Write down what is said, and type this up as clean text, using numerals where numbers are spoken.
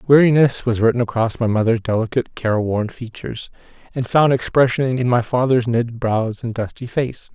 Weariness was written across my mother's delicate, careworn features, and found expression in my father's knitted brows and dusty face.